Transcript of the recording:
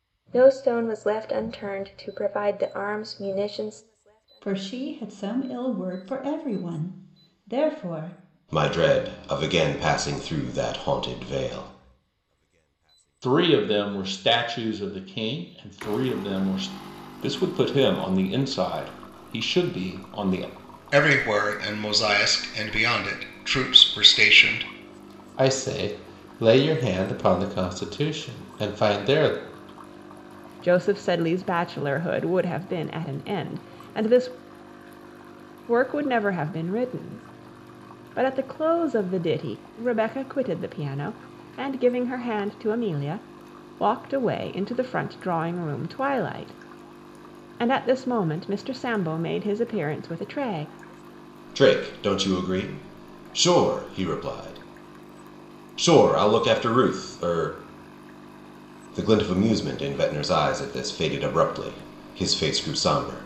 No stone was left unturned to provide the arms, munitions, for she had some ill word for everyone. Therefore, my dread of again passing through that haunted vale. 3 of them were statues of the king, and 3 of them were... This would put him on the inside. He should be on the... Everywhere in Mosaisk and beyond it, troops were stationed. I say, lay your hand upon the Constitution, and find there... Joseph Sedley's bachelorhood would have been at an end, and this work would never have been written. But at the close of the ditty, Rebecca quitted the piano, and giving her hand to Amelia, walked away into the front drawing-room twilight. And at this moment Mr. Sambo made his appearance with a tray. "Drake, don't you agree?" "Sure," he replied. "Sure, I'll look after Ruth, The glint of amusement in Ventnor's eyes at this faded abruptly. His face grew somber.